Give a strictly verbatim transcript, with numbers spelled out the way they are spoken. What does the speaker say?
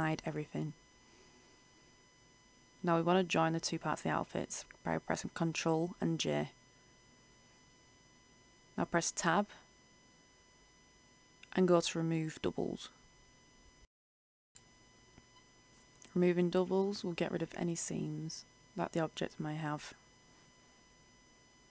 hide everything. Now we want to join the two parts of the outfits by pressing Control and J. Now press Tab and go to remove doubles. Removing doubles will get rid of any seams that the object may have.